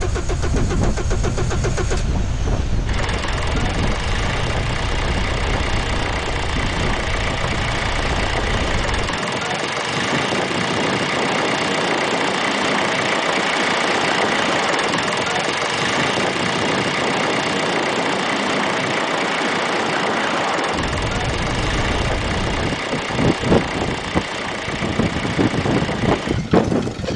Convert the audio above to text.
(no speech)